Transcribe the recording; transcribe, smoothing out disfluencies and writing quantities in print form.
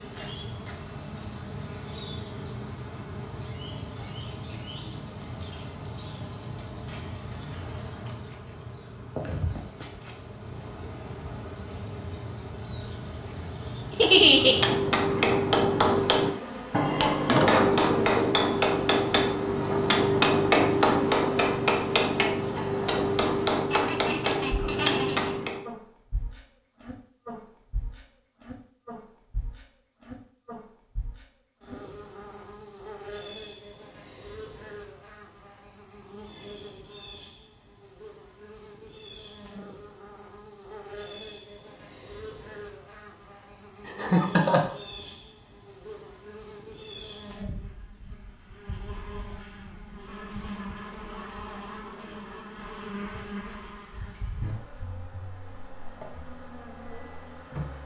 (no speech)